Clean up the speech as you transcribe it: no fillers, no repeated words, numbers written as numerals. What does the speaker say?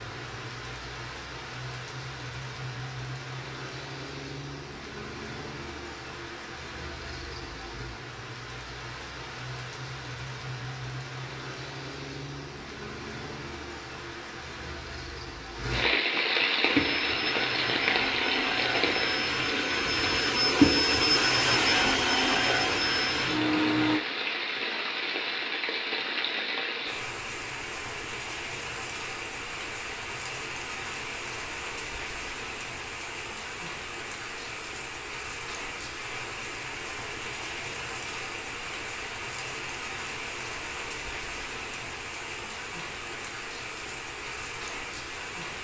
(no speech)